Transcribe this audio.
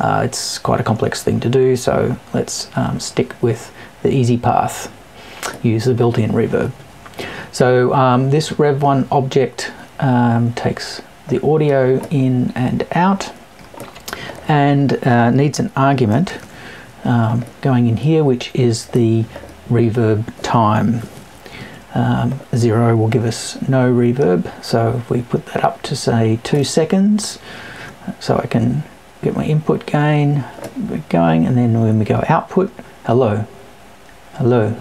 It's quite a complex thing to do, so let's stick with the easy path. Use the built-in reverb. So this Rev1 object takes the audio in and out, and needs an argument going in here, which is the reverb time. 0 will give us no reverb, so if we put that up to say 2 seconds, so I can get my input gain going, and then when we go output, hello, hello.